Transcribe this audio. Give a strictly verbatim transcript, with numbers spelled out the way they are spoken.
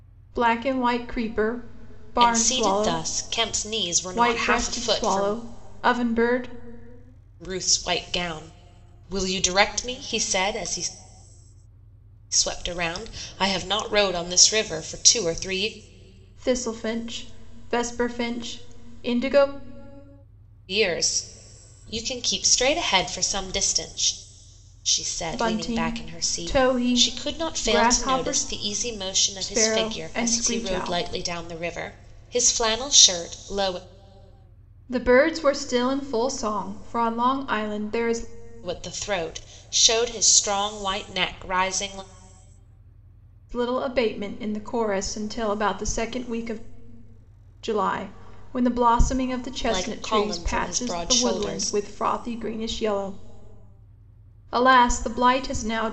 Black and white creeper, barn and seated swallow, thus, Kemp's knees were not half a foot swallow, from oven bird, Ruth's white gown. "Will you direct me?" he said as he swept around. "I have not rowed on this river for two or three years." Thistle finch, vesper finch, indigo years. "You can keep straight ahead for some distance," she said, bunting, leaning back in her seat. Towhee, she could not fail to notice the easy motion of his figure as he rowed lightly down the river, his flannel shirt low. The birds were still in full song, for on Long Island there is at the throat, showed his strong white neck rising little abatement in the chorus until about the second week of July, when the blossoming of the chestnut trees patches the woodland with frothy greenish yellow. Alas, the blight has now